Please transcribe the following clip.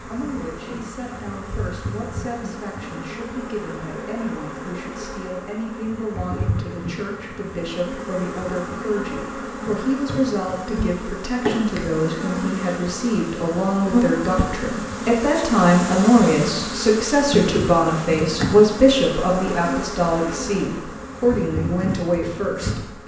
Among which he set down first what satisfaction should be given by anyone who should steal anything belonging to the church, the bishop, or the other clergy. For he was resolved to give protection to those whom he had received along with their doctrine. At that time, Honorius, successor to Boniface, was bishop of the Apostolic See. Accordingly went away first,